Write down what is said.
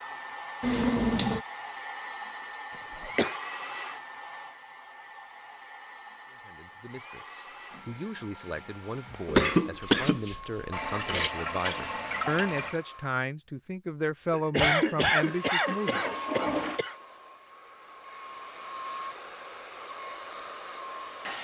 Superintendent of the mistress, who usually selected one of the boys as her prime minister and confidential advisor. Learn at such times to think of their fellow men from ambitious motives.